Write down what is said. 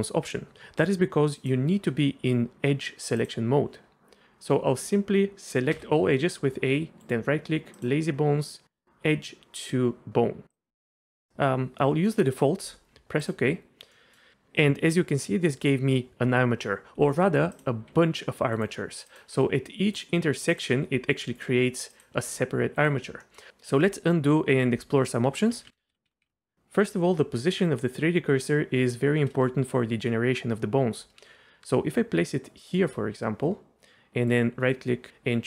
option. That is because you need to be in edge selection mode. So I'll simply select all edges with A, then right click, lazy bones, edge to bone. I'll use the defaults, press OK. And as you can see, this gave me an armature, or rather a bunch of armatures. So at each intersection, it actually creates a separate armature. So let's undo and explore some options. First of all, the position of the 3D cursor is very important for the generation of the bones. So if I place it here, for example, and then right click and